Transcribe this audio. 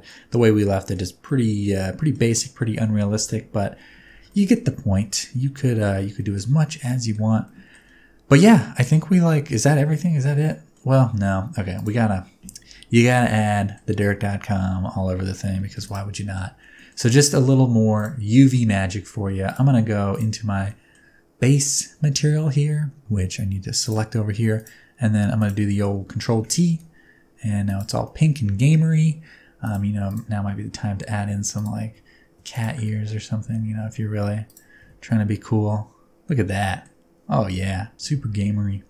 The way we left it is pretty basic, pretty unrealistic, but you get the point. You could do as much as you want. But yeah, I think we is that everything? Is that it? Well, no. Okay, you gotta add the Derek.com all over the thing, because why would you not? So just a little more UV magic for you. I'm gonna go into my base material here, which I need to select over here, and then I'm gonna do the old Control-T, and now it's all pink and gamery. Now might be the time to add in some like cat ears or something, if you're really trying to be cool. Look at that. Oh yeah, super gamery.